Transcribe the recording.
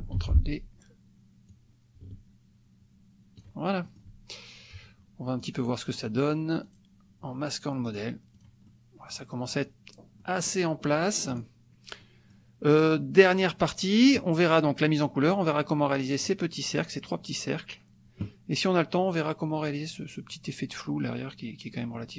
CTRL D. Voilà. On va un petit peu voir ce que ça donne en masquant le modèle. Ça commence à être assez en place. Dernière partie, on verra donc la mise en couleur, on verra comment réaliser ces petits cercles, ces 3 petits cercles. Et si on a le temps, on verra comment réaliser ce petit effet de flou derrière qui est quand même relativement